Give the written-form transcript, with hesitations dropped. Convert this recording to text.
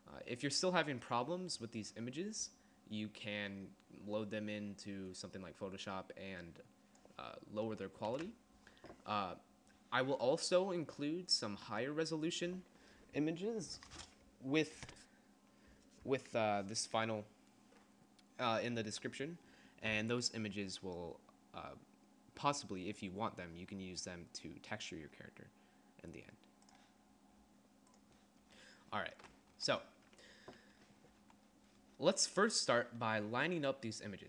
If you're still having problems with these images, you can load them into something like Photoshop and lower their quality. I will also include some higher resolution images with this final in the description, and those images will possibly, if you want them, you can use them to texture your character in the end. Alright, so let's first start by lining up these images.